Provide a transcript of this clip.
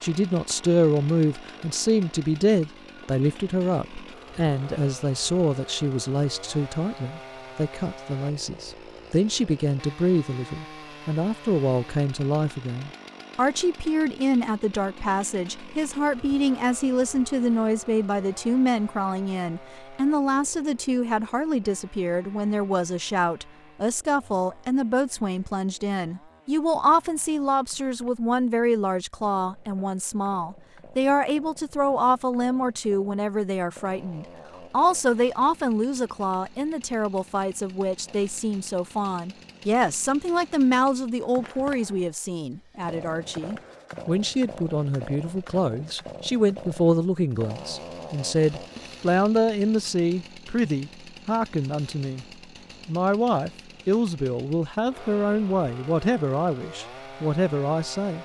She did not stir or move, and seemed to be dead. They lifted her up, and as they saw that she was laced too tightly, they cut the laces. Then she began to breathe a little, and after a while came to life again. Archie peered in at the dark passage, his heart beating as he listened to the noise made by the 2 men crawling in, and the last of the 2 had hardly disappeared when there was a shout, a scuffle, and the boatswain plunged in. You will often see lobsters with 1 very large claw and 1 small. They are able to throw off a limb or 2 whenever they are frightened. Also, they often lose a claw in the terrible fights of which they seem so fond. Yes, something like the mouths of the old quarries we have seen, added Archie. When she had put on her beautiful clothes, she went before the looking-glass, and said, Flounder in the sea, prithee, hearken unto me. My wife, Ilsebil, will have her own way, whatever I wish, whatever I say.